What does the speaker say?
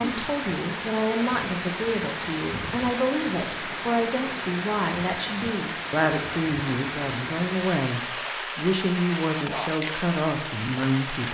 and told me that I am not disagreeable to you, and I believe it, for I don't see why that should be. Glad at seeing you, but I'm going away, wishing you wasn't so cut off from young people.